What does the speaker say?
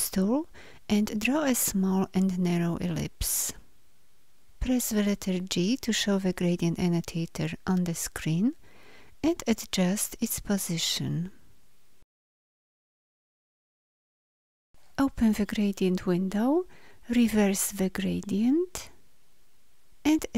tool and draw a small and narrow ellipse. Press the letter G to show the gradient annotator on the screen and adjust its position. Open the gradient window, reverse the gradient and